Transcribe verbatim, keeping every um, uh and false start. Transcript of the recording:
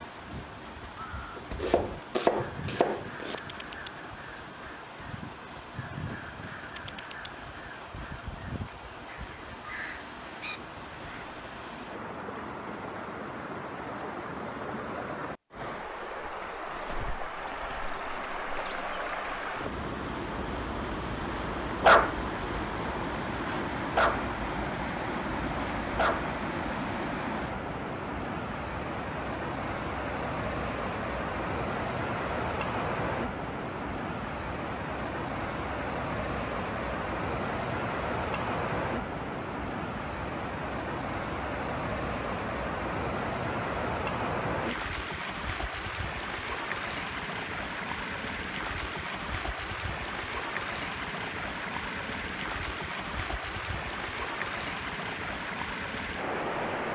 (no speech)